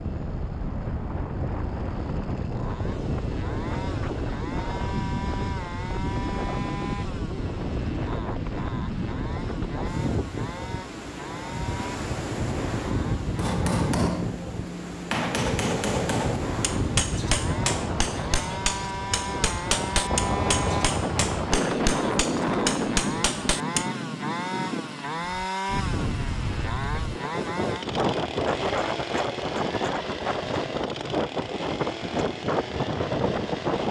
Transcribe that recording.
(no speech)